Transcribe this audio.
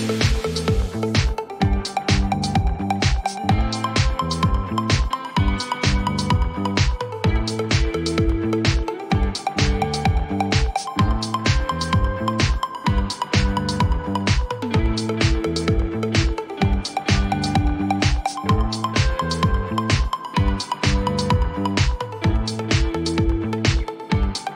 (no speech)